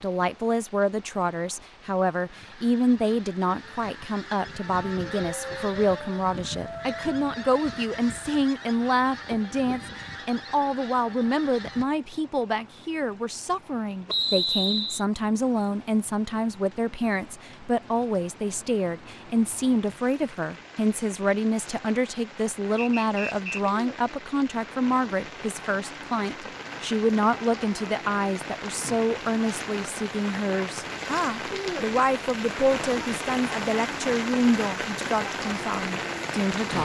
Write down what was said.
Delightful as were the Trotters, however, even they did not quite come up to Bobby McGinnis for real comradeship. I could not go with you and sing and laugh and dance and all the while remember that my people back here were suffering. They came, sometimes alone and sometimes with their parents, but always they stared and seemed afraid of her. Hence his readiness to undertake this little matter of drawing up a contract for Margaret, his first client. She would not look into the eyes that were so earnestly seeking hers. Ah, the wife of the porter who stands at the lecture window, which got confounded. Tuned her talk.